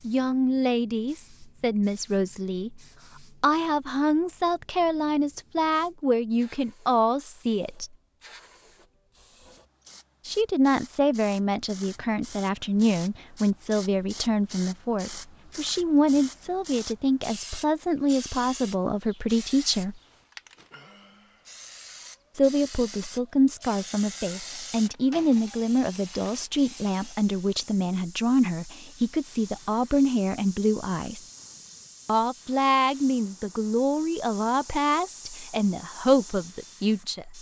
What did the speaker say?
"Young ladies," said Miss Rosalie, "I have hung South Carolina's flag where you can all see it." She did not say very much of the occurrence that afternoon when Sylvia returned from the fort, for she wanted Sylvia to think as pleasantly as possible of her pretty teacher. Sylvia pulled the silken scarf from her face, and even in the glimmer of the dull street lamp under which the man had drawn her, he could see the auburn hair and blue eyes. "Our flag means the glory of our past and the hope of the future."